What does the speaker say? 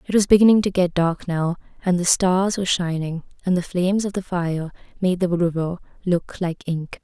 It was beginning to get dark now, and the stars were shining, and the flames of the fire made the river look like ink.